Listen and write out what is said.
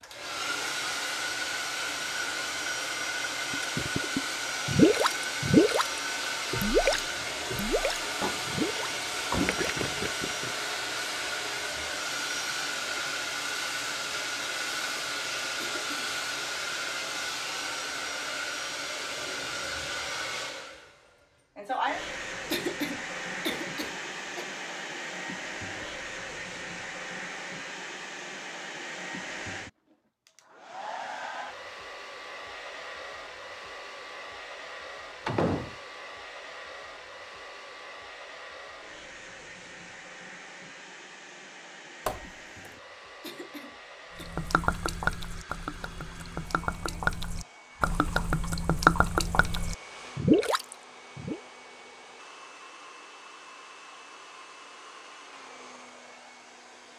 And so